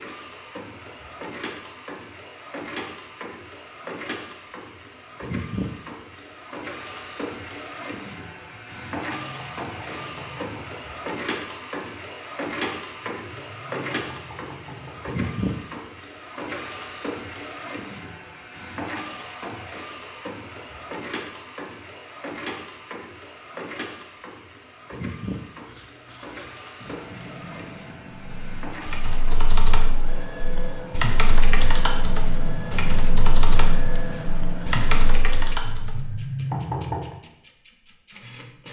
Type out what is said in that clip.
(no speech)